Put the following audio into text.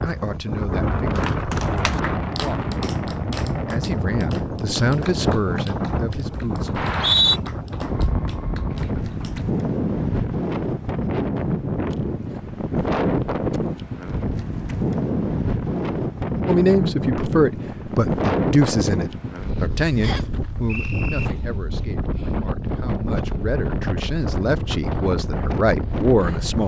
I ought to know that figure was on the clock. As he ran, the sound of his spurs and of his boots call me names if you prefer it, but the deuce is in it. D'Artagnan, whom nothing ever escaped, remarked how much redder Truchen's left cheek was than her right, wore in a small